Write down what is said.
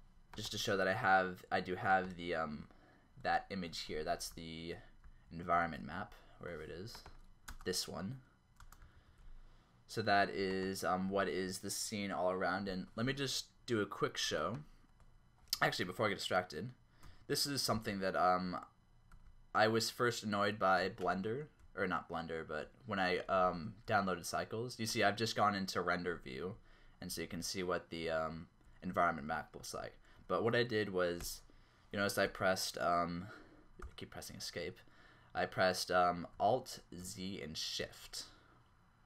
just to show that I do have the that image here. That's the environment map, wherever it is, this one. So that is what is the scene all around. And let me just do a quick show. Actually, before I get distracted, this is something that I was first annoyed by Blender, or not Blender, but when I downloaded Cycles. You see, I've just gone into render view, and so you can see what the environment map looks like. But what I did was, you notice I pressed, I keep pressing escape. I pressed Alt, Z, and Shift.